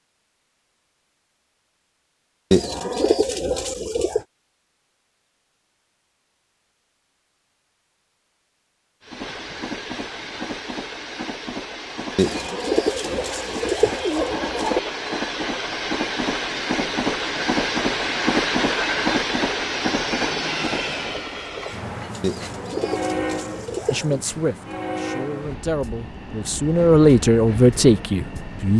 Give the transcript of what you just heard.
Punishment swift, sure and terrible, will sooner or later overtake you.